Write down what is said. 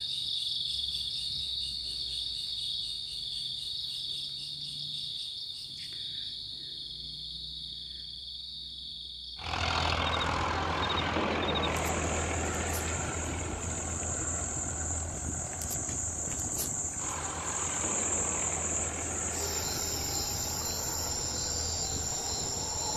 (no speech)